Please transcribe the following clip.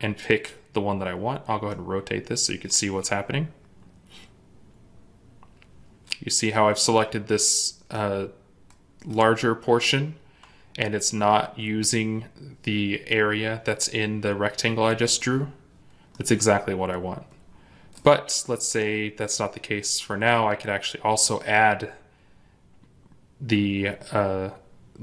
and pick the one that I want. I'll go ahead and rotate this so you can see what's happening. You see how I've selected this larger portion, and it's not using the area that's in the rectangle I just drew. That's exactly what I want. But let's say that's not the case for now. I could actually also add the